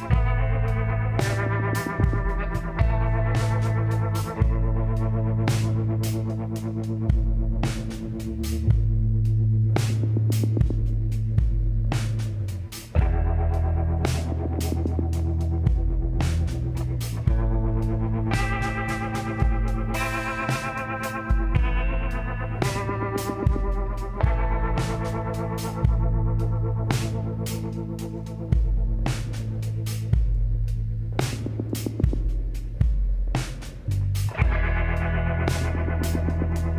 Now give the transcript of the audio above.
(no speech)